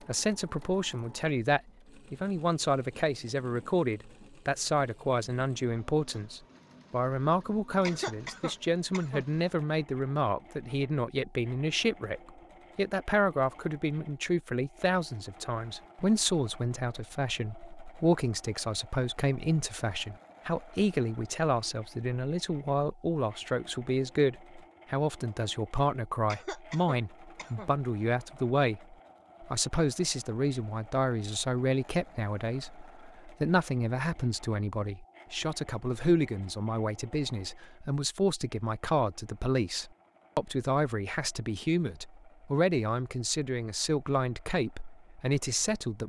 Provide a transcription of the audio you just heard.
A sense of proportion will tell you that if only one side of a case is ever recorded, that side acquires an undue importance. By a remarkable coincidence, this gentleman had never made the remark that he had not yet been in a shipwreck. Yet that paragraph could have been written truthfully thousands of times. When swords went out of fashion, walking sticks, I suppose, came into fashion. How eagerly we tell ourselves that in a little while all our strokes will be as good. How often does your partner cry, "Mine," and bundle you out of the way? I suppose this is the reason why diaries are so rarely kept nowadays. That nothing ever happens to anybody. Shot a couple of hooligans on my way to business and was forced to give my card to the police. Topped with ivory has to be humoured. Already I am considering a silk-lined cape, and it is settled that